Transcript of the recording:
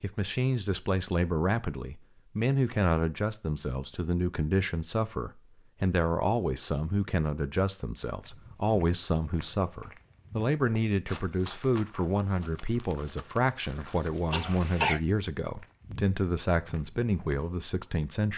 If machines displace labor rapidly, men who cannot adjust themselves to the new condition suffer, and there are always some who cannot adjust themselves, always some who suffer. The labor needed to produce food for 100 people is a fraction of what it was 100 years ago. Into the Saxon spinning wheel of the 16th century